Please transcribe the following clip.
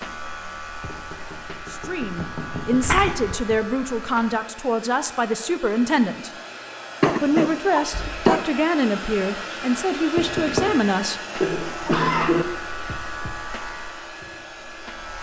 Stream, incited to their brutal conduct towards us by the superintendent. When we were dressed, Dr. Gannon appeared and said he wished to examine us.